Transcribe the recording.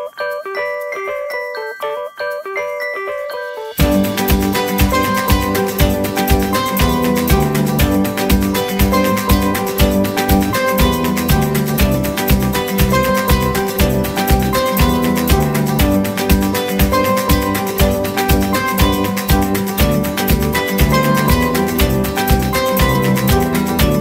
(no speech)